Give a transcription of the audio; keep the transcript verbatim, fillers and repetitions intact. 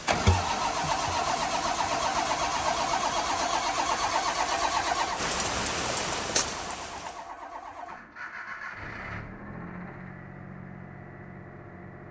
(no speech)